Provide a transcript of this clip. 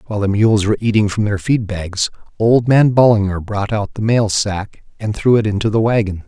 While the mules were eating from their feed bags, Old Man Bullinger brought out the mail sack and threw it into the wagon.